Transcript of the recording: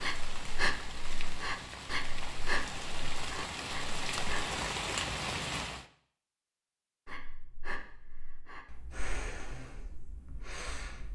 (no speech)